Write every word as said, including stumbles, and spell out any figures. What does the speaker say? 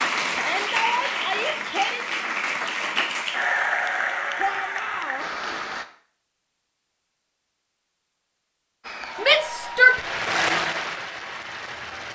ten dollars? Are you kidding? Hell no. Mister